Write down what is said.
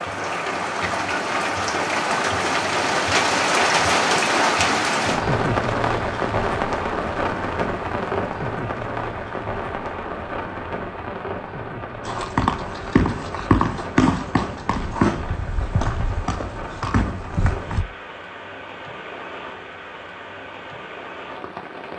(no speech)